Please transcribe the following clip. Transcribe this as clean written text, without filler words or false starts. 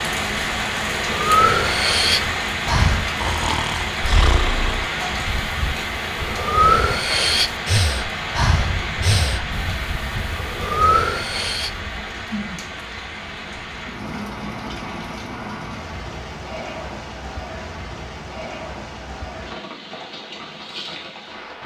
(no speech)